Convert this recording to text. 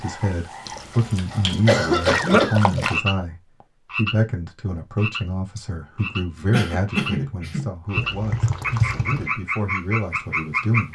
his head, looking uneasily at the corner of his eye. He beckoned to an approaching officer who grew very agitated when he saw who it was and saluted before he realized what he was doing.